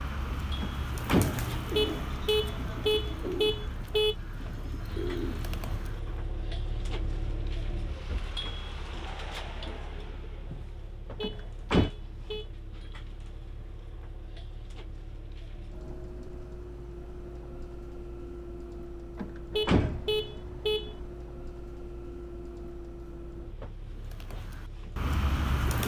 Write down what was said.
(no speech)